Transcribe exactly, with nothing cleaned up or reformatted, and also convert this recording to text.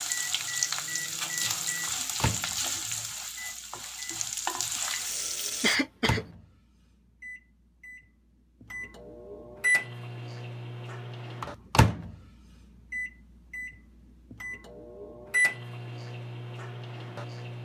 (no speech)